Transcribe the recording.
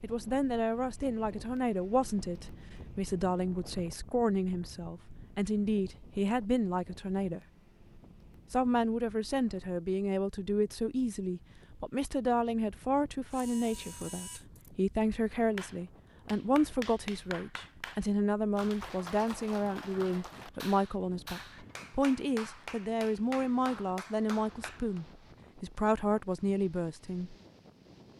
It was then that I rushed in like a tornado, wasn't it? Mr. Darling would say, scorning himself. And indeed, he had been like a tornado. Some men would have resented her being able to do it so easily, but Mr. Darling had far too fine a nature for that. He thanked her carelessly, and once forgot his rage, and in another moment was dancing around the room with Michael on his back. Point is that there is more in my glass than in Michael's spoon. His proud heart was nearly bursting.